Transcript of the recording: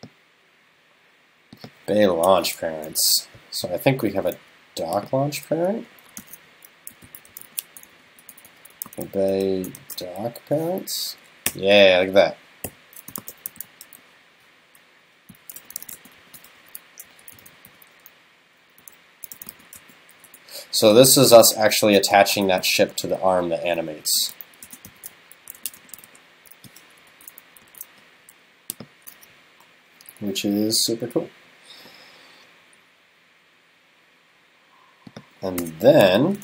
Bay launch parents. So I think we have a dock launch parent. Bay dock parents. Yeah, look at that. So this is us actually attaching that ship to the arm that animates. Which is super cool. And then